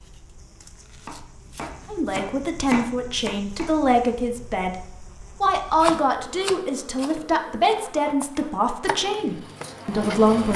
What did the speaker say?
A leg with a 10-foot chain to the leg of his bed. Why, all you got to do is to lift up the bedstead and slip off the chain. And I was long